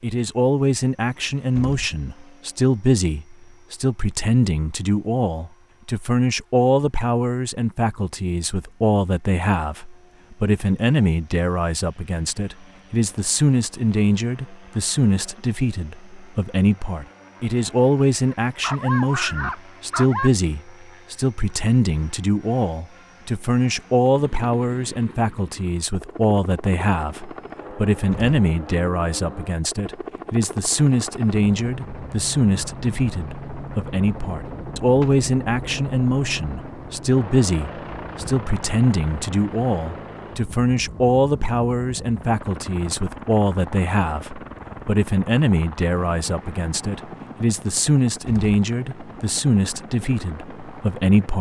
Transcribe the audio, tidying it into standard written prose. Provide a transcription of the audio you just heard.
It is always in action and motion, still busy, still pretending to do all, to furnish all the powers and faculties with all that they have. But if an enemy dare rise up against it, it is the soonest endangered, the soonest defeated of any part. It is always in action and motion, still busy, still pretending to do all, to furnish all the powers and faculties with all that they have. But if an enemy dare rise up against it, it is the soonest endangered, the soonest defeated of any part. It's always in action and motion, still busy, still pretending to do all, to furnish all the powers and faculties with all that they have. But if an enemy dare rise up against it, it is the soonest endangered, the soonest defeated of any part.